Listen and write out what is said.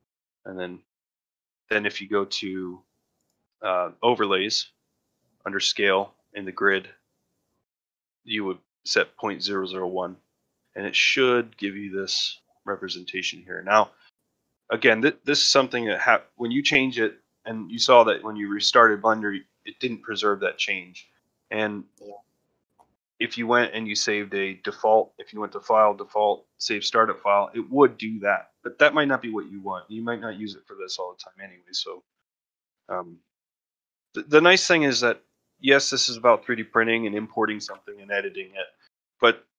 And then if you go to overlays under scale in the grid, you would set 0.001, and it should give you this representation here. Now, again, this is something that when you change it, and you saw that when you restarted Blender, it didn't preserve that change. And if you went and you saved a default, if you went to File, Default, Save Startup File, it would do that. But that might not be what you want. You might not use it for this all the time anyway. So the nice thing is that, yes, this is about 3D printing and importing something and editing it. But